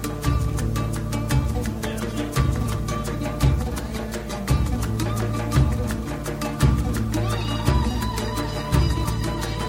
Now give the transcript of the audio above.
(no speech)